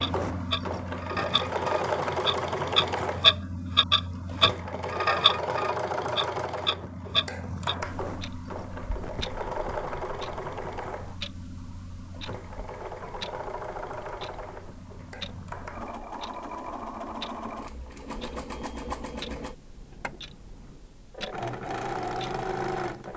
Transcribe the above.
(no speech)